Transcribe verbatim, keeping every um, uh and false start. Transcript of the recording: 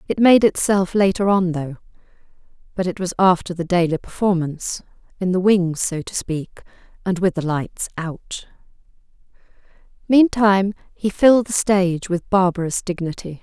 It made itself later on, though, but it was after the daily performance, in the wings, so to speak, and with the lights out. Meantime, he filled the stage with barbarous dignity.